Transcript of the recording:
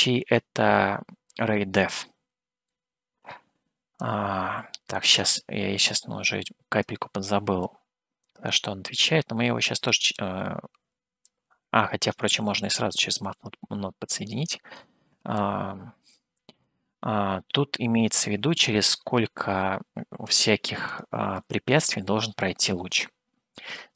это RayDev. Так, сейчас я уже капельку подзабыл, за что он отвечает, но мы его сейчас тоже... хотя, впрочем, можно и сразу через MapNode подсоединить. Тут имеется в виду, через сколько всяких препятствий должен пройти луч.